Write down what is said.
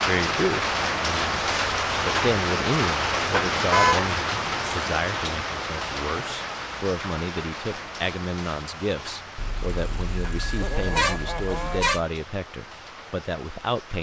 Very true. But then with anyone, whether God and his desire to make himself worse for of money that he took Agamemnon's gifts, or that when he had received payment he restored the dead body of Hector, but that without payment